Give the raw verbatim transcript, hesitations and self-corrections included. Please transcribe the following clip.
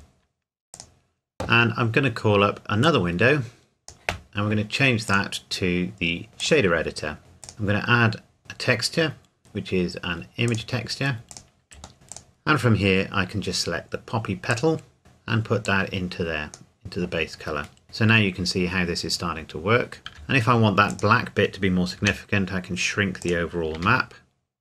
And I'm going to call up another window, and we're going to change that to the shader editor. I'm going to add a texture, which is an image texture. And from here, I can just select the poppy petal and put that into there, into the base color. So now you can see how this is starting to work. And if I want that black bit to be more significant, I can shrink the overall map.